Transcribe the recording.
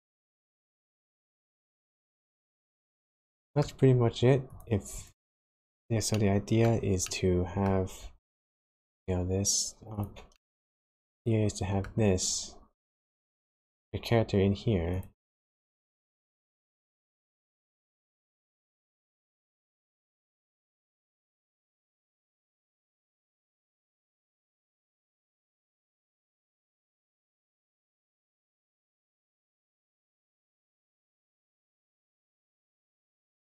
That's pretty much it. So the idea is to have, this up. The idea is to have this, the character in here.